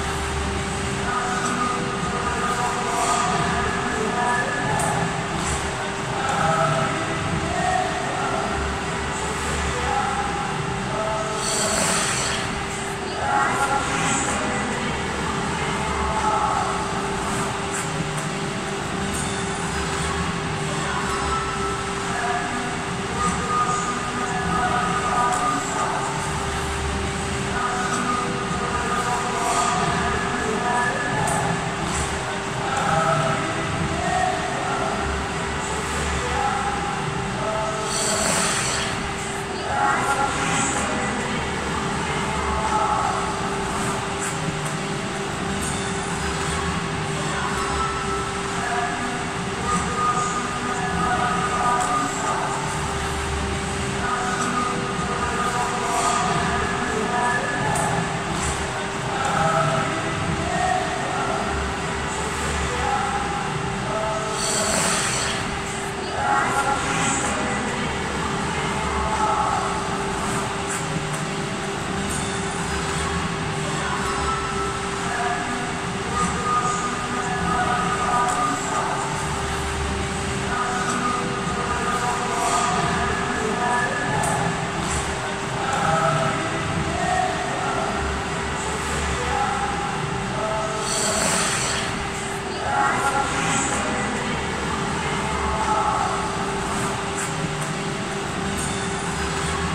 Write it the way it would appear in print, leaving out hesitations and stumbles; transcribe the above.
(no speech)